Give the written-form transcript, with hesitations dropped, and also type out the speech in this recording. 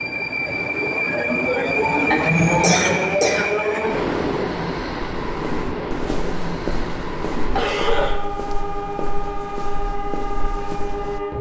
(no speech)